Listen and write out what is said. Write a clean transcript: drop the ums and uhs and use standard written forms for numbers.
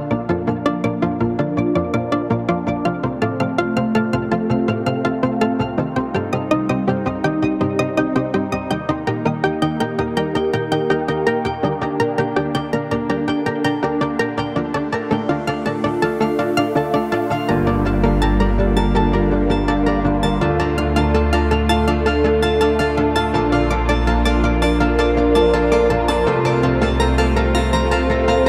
(no speech)